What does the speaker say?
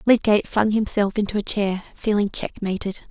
Lydgate flung himself into a chair, feeling checkmated.